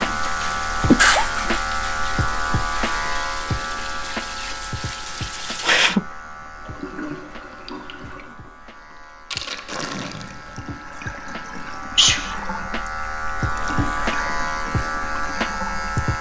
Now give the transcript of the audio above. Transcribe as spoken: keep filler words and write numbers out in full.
(no speech)